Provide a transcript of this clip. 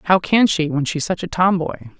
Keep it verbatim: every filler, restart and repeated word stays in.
How can she when she's such a tomboy?